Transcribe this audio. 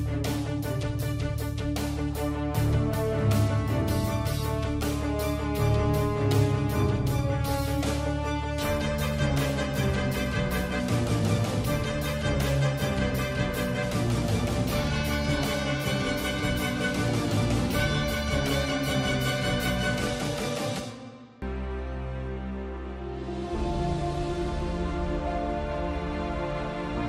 (no speech)